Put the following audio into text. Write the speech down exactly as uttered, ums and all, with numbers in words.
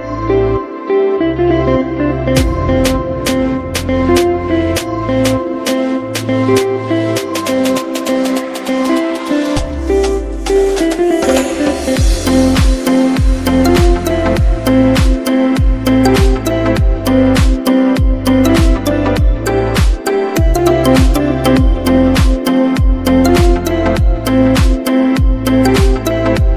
(no speech)